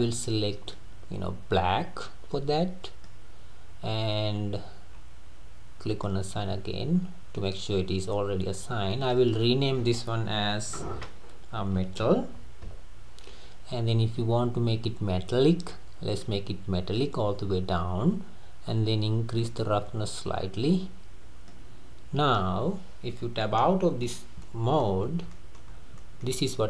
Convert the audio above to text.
will select black for that and click on assign again to make sure it is already assigned. I will rename this one as metal, and then if you want to make it metallic, let's make it metallic all the way down and then increase the roughness slightly. Now if you tab out of this mode, this is what